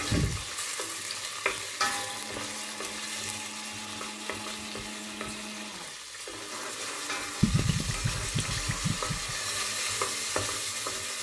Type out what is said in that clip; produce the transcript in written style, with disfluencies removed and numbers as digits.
(no speech)